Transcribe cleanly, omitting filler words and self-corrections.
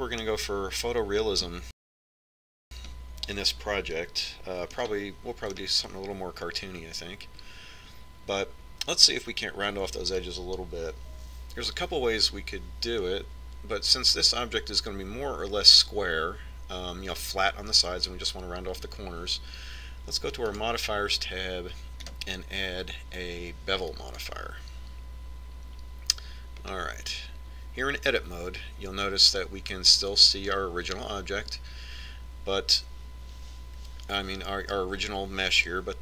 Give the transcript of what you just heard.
We're going to go for photorealism in this project. We'll probably do something a little more cartoony, I think. But let's see if we can't round off those edges a little bit. There's a couple ways we could do it, but since this object is going to be more or less square, you know, flat on the sides, and we just want to round off the corners, let's go to our modifiers tab and add a bevel modifier. Alright, here in edit mode, you'll notice that we can still see our original object, but I mean our original mesh here, but